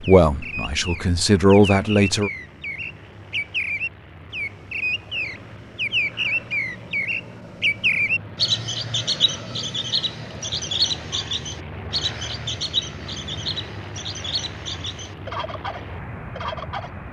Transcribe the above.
Well, I shall consider all that later.